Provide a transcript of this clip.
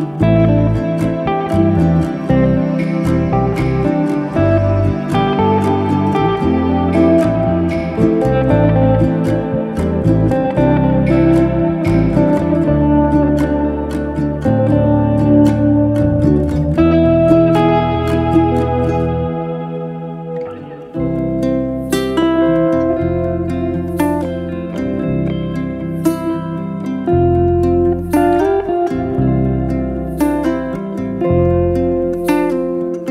(no speech)